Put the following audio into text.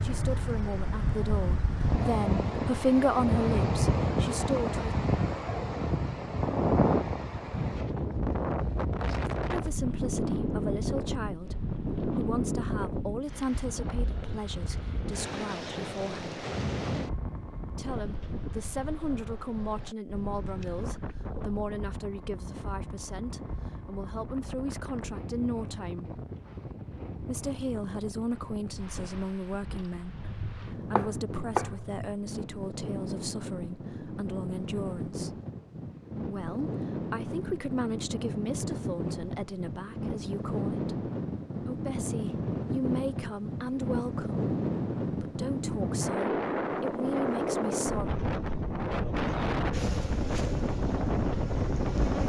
She stood for a moment at the door. Then, her finger on her lips, she stalked with the simplicity of a little child who wants to have all its anticipated pleasures described beforehand. Tell him the 700 will come marching into Marlborough Mills the morning after he gives the 5% and will help him through his contract in no time. Mr. Hale had his own acquaintances among the working men and was depressed with their earnestly told tales of suffering and long endurance. Well, I think we could manage to give Mr. Thornton a dinner back, as you call it. Oh, Bessie, you may come and welcome, but don't talk so. It really makes me sorry.